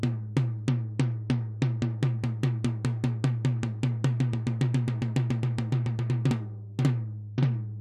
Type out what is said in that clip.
(no speech)